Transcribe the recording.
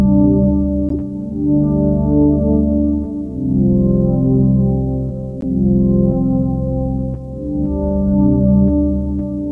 (no speech)